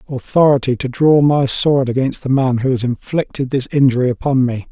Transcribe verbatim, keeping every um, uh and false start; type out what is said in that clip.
authority to draw my sword against the man who has inflicted this injury upon me.